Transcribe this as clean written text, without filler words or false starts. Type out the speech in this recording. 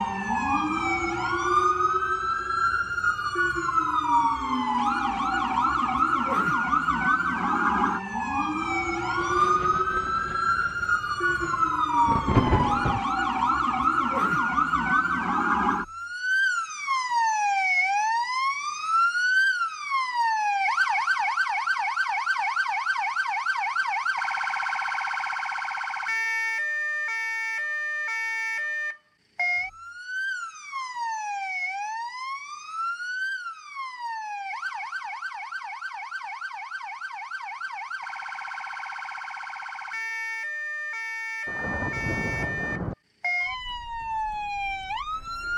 (no speech)